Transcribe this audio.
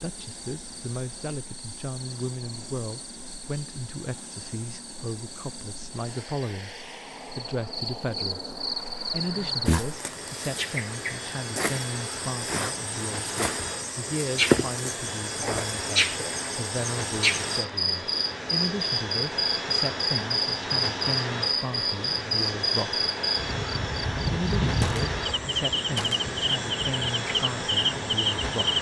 Duchesses, the most delicate and charming women in the world, went into ecstasies over couplets like the following, addressed to the Federals. In addition to this, the set things which had the genuine sparkle of the old book, the years finally produced by himself, the venerable Federal. In addition to this, the set things which had the genuine sparkle of the old rock. In addition to this, the set things which had the genuine sparkle of the old rock.